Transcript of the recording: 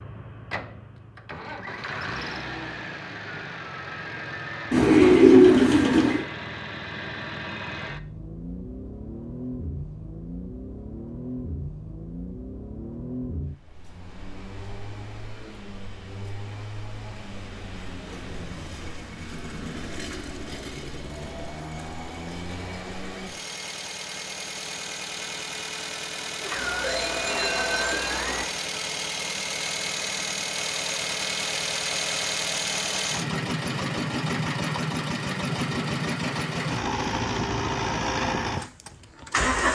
(no speech)